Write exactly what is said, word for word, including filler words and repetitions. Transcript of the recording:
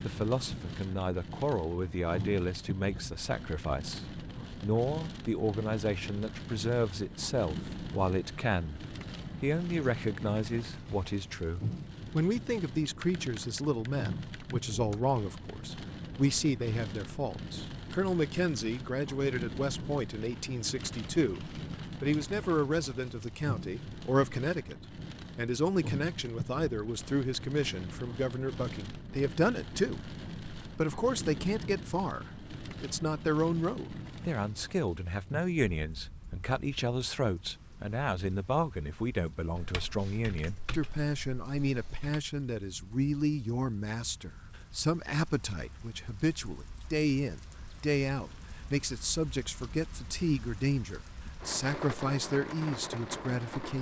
The philosopher can neither quarrel with the idealist who makes the sacrifice, nor the organization that preserves itself while it can. He only recognizes what is true. When we think of these creatures as little men, which is all wrong, of course, we see they have their faults. Colonel Mackenzie graduated at West Point in eighteen sixty-two, but he was never a resident of the county or of Connecticut, and his only connection with either was through his commission from Governor Buckingham. They have done it, too. But of course they can't get far. It's not their own road. They're unskilled and have no unions, and cut each other's throats, and ours in the bargain if we don't belong to a strong union. After passion, I mean a passion that is really your master. Some appetite which habitually, day in, day out, makes its subjects forget fatigue or danger, sacrifice their ease to its gratification.